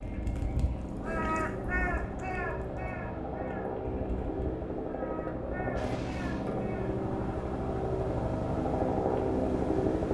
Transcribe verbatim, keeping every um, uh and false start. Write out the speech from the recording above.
(no speech)